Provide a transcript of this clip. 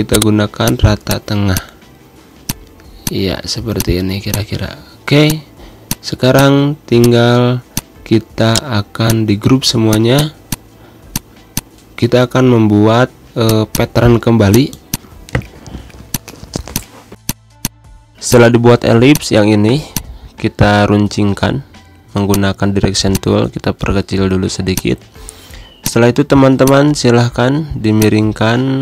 kita gunakan rata tengah. Ya, seperti ini kira-kira. Oke, sekarang tinggal kita akan di grup semuanya. Kita akan membuat pattern kembali. Setelah dibuat elips yang ini, kita runcingkan menggunakan direction tool. Kita perkecil dulu sedikit. Setelah itu teman-teman silahkan dimiringkan